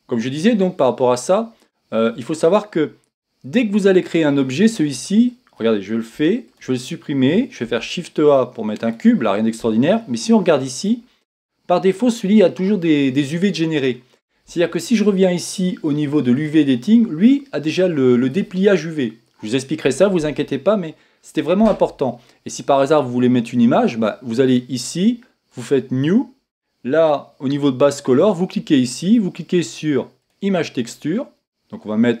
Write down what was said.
Comme je disais donc par rapport à ça, il faut savoir que dès que vous allez créer un objet, celui-ci, regardez, je le fais, je vais le supprimer, je vais faire Shift A pour mettre un cube, là rien d'extraordinaire, mais si on regarde ici, par défaut, celui-là a toujours des UV générés. C'est-à-dire que si je reviens ici au niveau de l'UV Editing, lui a déjà le dépliage UV. Je vous expliquerai ça, vous inquiétez pas, mais c'était vraiment important. Et si par hasard vous voulez mettre une image, vous allez ici, vous faites New. Là, au niveau de base color, vous cliquez ici, vous cliquez sur Image Texture. Donc on va mettre